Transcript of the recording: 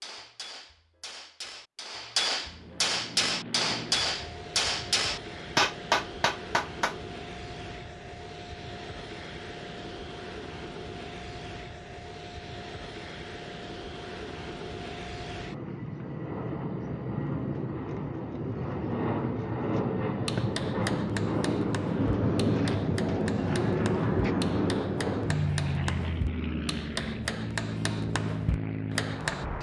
(no speech)